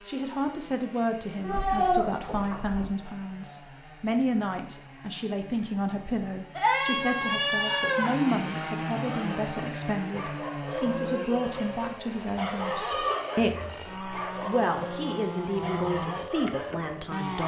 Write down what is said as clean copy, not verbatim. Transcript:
She had hardly said a word to him as to that £5,000. Many a night, as she lay thinking on her pillow, she said to herself that no money had ever been better expended since it had brought him back to his own house. Well, he isn't even going to see the Flanton Dog.